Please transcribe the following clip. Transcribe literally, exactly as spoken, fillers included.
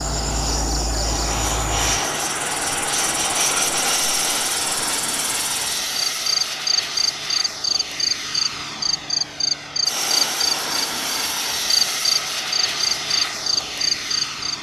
(no speech)